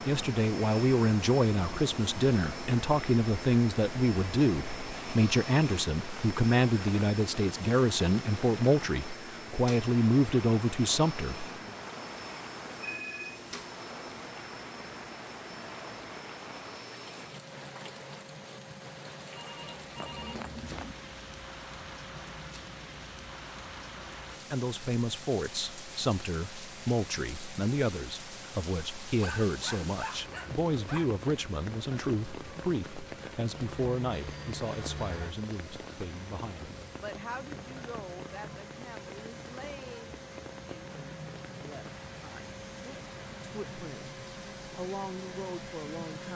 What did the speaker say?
Yesterday, while we were enjoying our Christmas dinner and talking of the things that we would do, Major Anderson, who commanded the United States garrison in Fort Moultrie, quietly moved it over to Sumter. And those famous forts, Sumter, Moultrie, and the others, of which he had heard so much. Boyd's view of Richmond was in truth brief, as before night he saw its spires and roofs fading behind him. But how did you know that the camel is lame? Left behind footprints along the road for a long time.